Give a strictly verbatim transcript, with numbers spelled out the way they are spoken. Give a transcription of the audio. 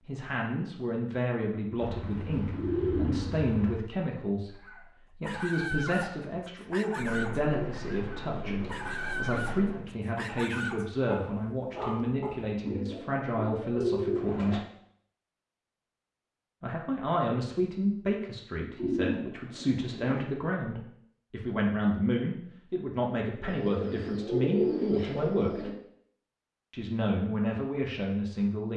His hands were invariably blotted with ink and stained with chemicals, yet he was possessed of extraordinary delicacy of touch, as I frequently had occasion to observe when I watched him manipulating his fragile philosophical instruments. "I had my eye on a suite in Baker Street," he said, "which would suit us down to the ground. If we went round the moon, it would not make a pennyworth of difference to me or to my work. It is known whenever we are shown a single link.